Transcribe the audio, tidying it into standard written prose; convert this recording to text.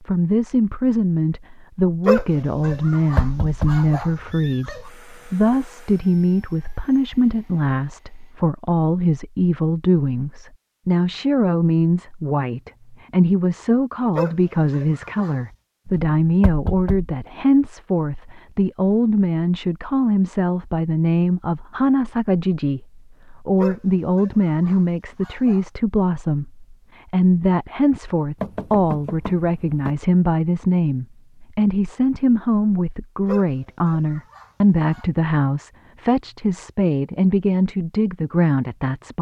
From this imprisonment the wicked old man was never freed. Thus did he meet with punishment at last for all his evil doings. Now Shiro means white, and he was so called because of his color. The daimyo ordered that henceforth the old man should call himself by the name of Hanasaka Jiji, or the old man who makes the trees to blossom, and that henceforth all were to recognize him by this name. And he sent him home with great honor, and back to the house, fetched his spade, and began to dig the ground at that spot.